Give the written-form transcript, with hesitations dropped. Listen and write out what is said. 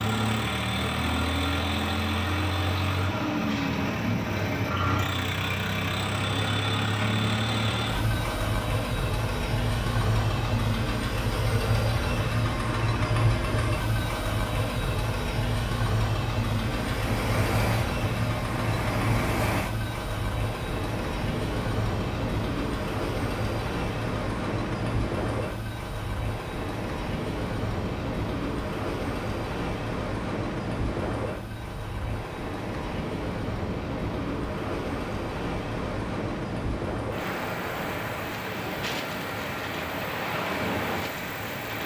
(no speech)